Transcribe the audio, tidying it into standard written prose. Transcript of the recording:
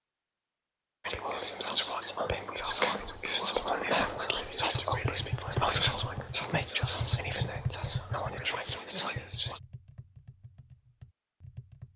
(no speech)